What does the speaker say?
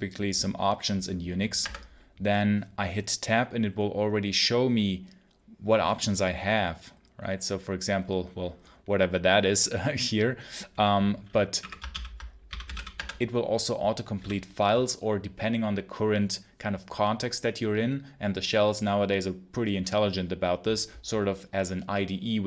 quickly some options in Unix. Then I hit tab and it will already show me what options I have, right? So for example, well, whatever that is here, but it will also autocomplete files, or depending on the current kind of context that you're in, and the shells nowadays are pretty intelligent about this, sort of as an IDE